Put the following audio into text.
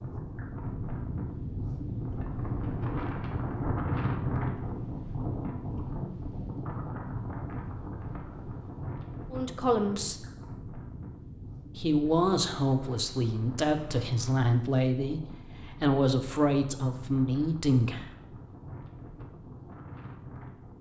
Columns. He was hopelessly in debt to his landlady, and was afraid of meeting